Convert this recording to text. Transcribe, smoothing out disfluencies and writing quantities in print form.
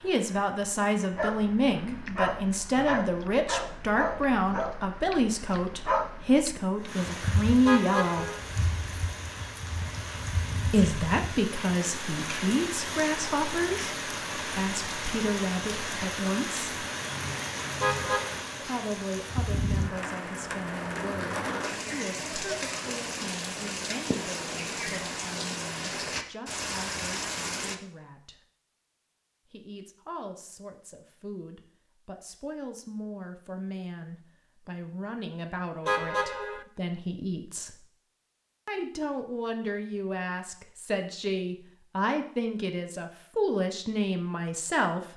He is about the size of Billy Mink, but instead of the rich dark brown of Billy's coat, his coat is a creamy yellow. Is that because he eats grasshoppers? Asked Peter Rabbit at once. Probably other members of his family were. He was perfectly at home with anybody for that time, just as was Peter the Rat. He eats all sorts of food, but spoils more for man by running about over it than he eats. I don't wonder you ask, said she. I think it is a foolish name myself,